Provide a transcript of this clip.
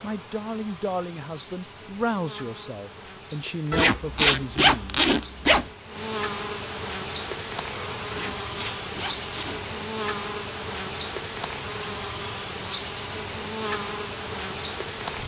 "My darling, darling husband, rouse yourself," and she knelt before his knees.